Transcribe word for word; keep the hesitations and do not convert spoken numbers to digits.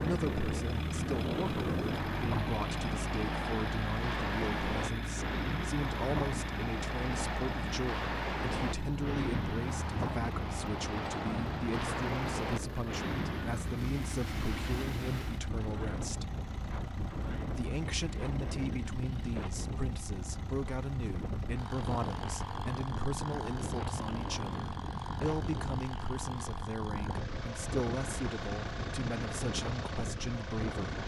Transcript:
Another person, still more horrific, being brought to the stake for denying the real presence, seemed almost in a transport of joy, and he tenderly embraced the fagots which were to be the instruments of his punishment, as the means of procuring him eternal rest. The ancient enmity between these princes broke out anew in bravados and in personal insults on each other, ill becoming persons of their rank, and still less suitable to men of such unquestioned bravery.